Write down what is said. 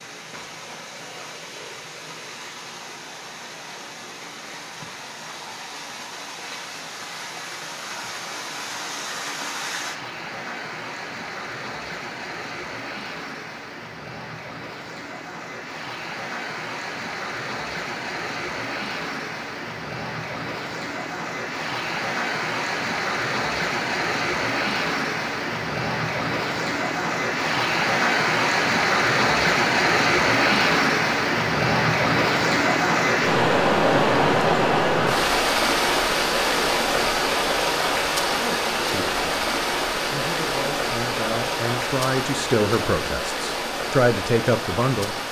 Tried to still her protests, tried to take up the bundle,